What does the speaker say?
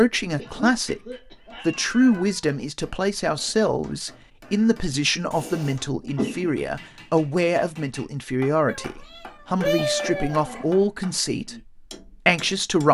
approaching a classic, the true wisdom is to place ourselves in the position of the mental inferior, aware of mental inferiority, humbly stripping off all conceit, anxious to